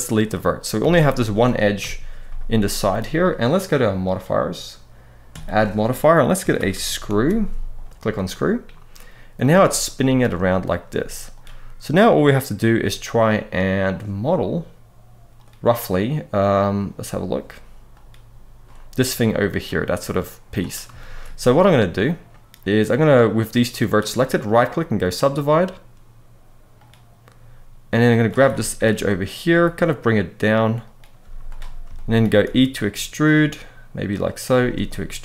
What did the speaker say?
delete the vert. So we only have this one edge in the side here, and let's go to our modifiers, add modifier, and let's get a screw, click on screw, and now it's spinning it around like this. So now all we have to do is try and model roughly, let's have a look, this thing over here, that sort of piece. So what I'm going to do is I'm going to, with these two verts selected, right click and go subdivide. And then I'm going to grab this edge over here, kind of bring it down, and then go E to extrude, maybe like so, E to extrude.